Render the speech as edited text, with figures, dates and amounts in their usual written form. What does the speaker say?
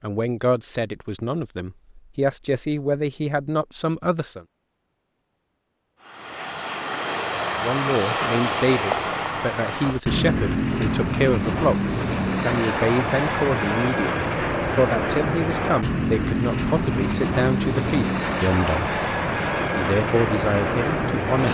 And when God said it was none of them, he asked Jesse whether he had not some other son. One more, named David, but that he was a shepherd and took care of the flocks. Samuel bade them call him immediately, for that till he was come they could not possibly sit down to the feast yonder. He therefore desired him to honour